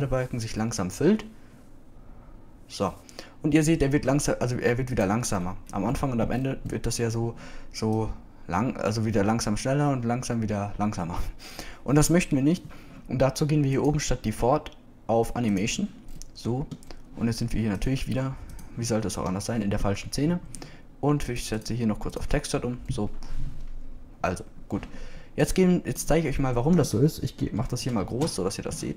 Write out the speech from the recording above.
Balken sich langsam füllt. So. Und ihr seht, er wird langsam, also er wird wieder langsamer. Am Anfang und am Ende wird das ja so lang, also wieder langsam schneller und langsam wieder langsamer. Und das möchten wir nicht. Und dazu gehen wir hier oben statt Default auf Animation. So. Und jetzt sind wir hier natürlich wieder, wie sollte es auch anders sein, in der falschen Szene. Und ich setze hier noch kurz auf Textart um. So. Also, gut. Jetzt zeige ich euch mal, warum das so ist. Ich mache das hier mal groß, so dass ihr das seht.